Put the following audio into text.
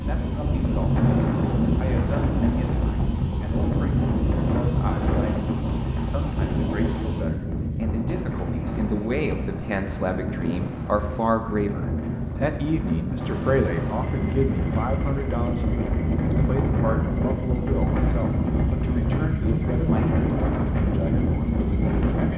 That's something we all have to do. I adjust any advice and then break it because I like it. Sometimes the break feels better. And the difficulties in the way of the Pan-Slavic dream are far graver. That evening, Mr. Fraley offered to give me $500 a week to play the part of Buffalo Bill myself, but to return to the thread of my narrative, which I have won.